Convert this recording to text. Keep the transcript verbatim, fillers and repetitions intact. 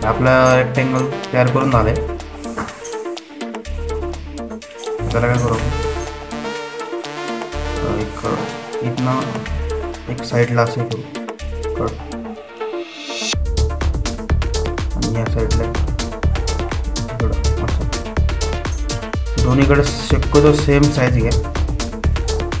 आपला रेक्टँगल तयार करून झाले. त्याला काय करू, एक इथनं एक साईडला असे करू कट आणि या साईडला इकडं असं. दोन्हीकडे शक्यतो सेम साईज घ्या.